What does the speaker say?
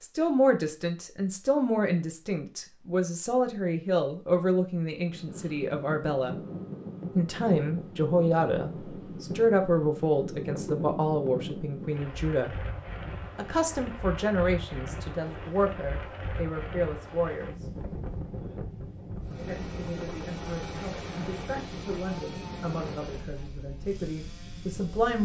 Still more distant and still more indistinct was a solitary hill overlooking the ancient city of Arbela. In time Jehoiada stirred up a revolt against the Baal-worshipping Queen of Judah. Accustomed for generations to desert warfare, they were fearless warriors. They executed the emperor's help and dispatched to London, among other treasures of antiquity, the sublime